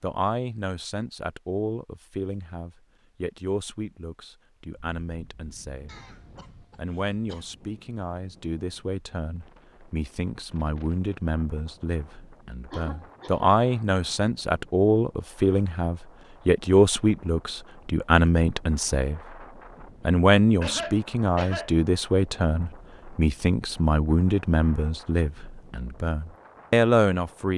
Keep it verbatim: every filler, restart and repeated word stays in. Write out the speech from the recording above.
Though I no sense at all of feeling have, yet your sweet looks do animate and save. And when your speaking eyes do this way turn, methinks my wounded members live and burn. Though I no sense at all of feeling have, yet your sweet looks do animate and save. And when your speaking eyes do this way turn, methinks my wounded members live and burn. They alone are free.